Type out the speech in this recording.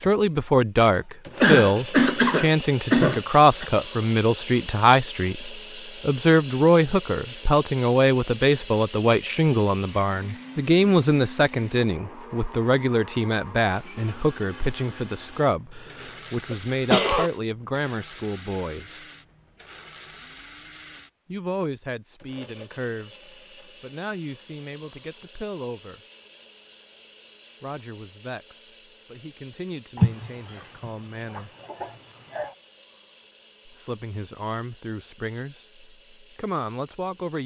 Shortly before dark, Phil, chancing to take a crosscut from Middle Street to High Street, observed Roy Hooker pelting away with a baseball at the white shingle on the barn. The game was in the second inning, with the regular team at bat and Hooker pitching for the scrub, which was made up partly of grammar school boys. "You've always had speed and curve, but now you seem able to get the pill over." Roger was vexed, but he continued to maintain his calm manner. Slipping his arm through Springer's. "Come on, let's walk over